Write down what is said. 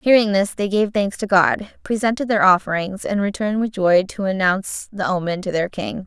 Hearing this, they gave thanks to God, presented their offerings, and returned with joy to announce the omen to their king.